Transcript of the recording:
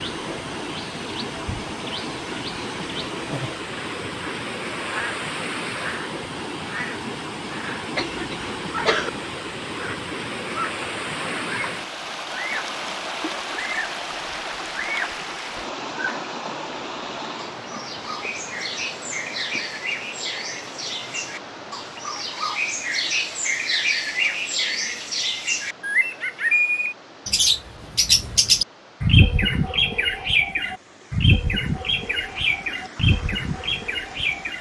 (no speech)